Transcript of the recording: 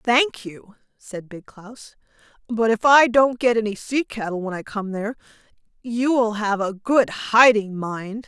"Thank you," said Big Klaus. "But if I don't get any sea cattle when I come there, you will have a good hiding, mind."